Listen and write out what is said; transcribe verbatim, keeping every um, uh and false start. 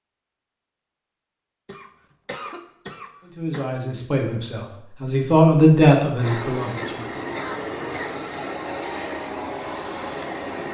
Into his eyes in spite of himself, as he thought of the death of his beloved child.